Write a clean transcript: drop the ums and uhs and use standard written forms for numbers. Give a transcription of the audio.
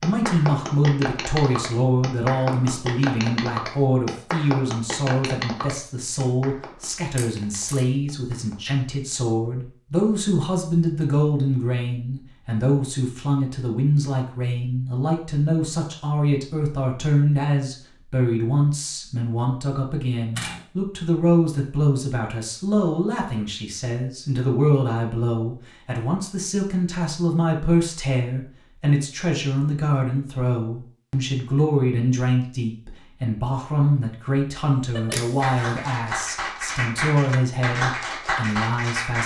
Mighty Mahmud, the victorious lord, that all the misbelieving and black horde of fears and sorrows that infest the soul scatters and slays with his enchanted sword. Those who husbanded the golden grain, and those who flung it to the winds like rain, alike to no such aureate earth are turned as, buried once, men want dug up again. Look to the rose that blows about us, lo, laughing she says, into the world I blow, at once the silken tassel of my purse tear, and its treasure on the garden throw. She gloried and drank deep, and Bahram, that great hunter, the wild ass, stamped o'er his head, and lies fast